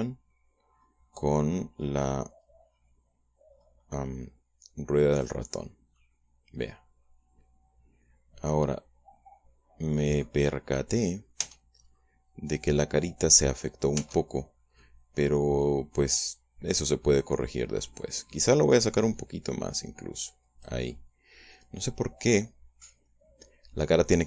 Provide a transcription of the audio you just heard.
con la rueda del ratón. Vea. Ahora me percaté de que la carita se afectó un poco, pero pues eso se puede corregir después. Quizá lo voy a sacar un poquito más incluso. Ahí. No sé por qué la cara tiene